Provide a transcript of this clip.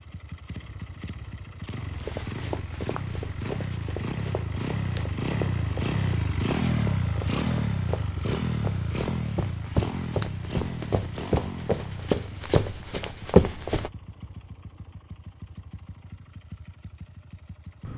(no speech)